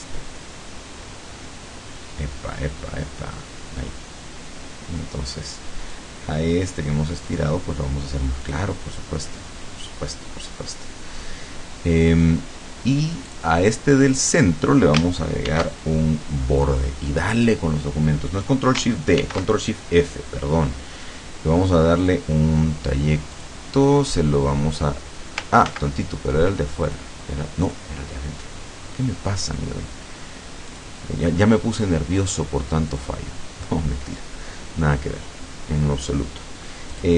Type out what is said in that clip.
Ahí. Entonces a este que hemos estirado pues lo vamos a hacer más claro, por supuesto. Y a este del centro le vamos a agregar un borde y darle con los documentos, no es Control Shift D, Control Shift F, perdón. Le vamos a darle un trayecto, se lo vamos a... tontito, pero era el de afuera. Era el de adentro. ¿Qué me pasa, amigo? Ya me puse nervioso por tanto fallo. No, mentira. Nada que ver. En lo absoluto.